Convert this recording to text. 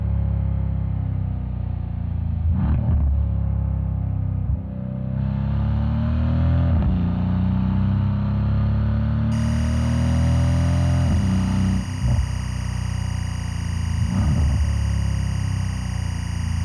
(no speech)